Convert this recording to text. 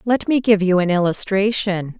Let me give you an illustration.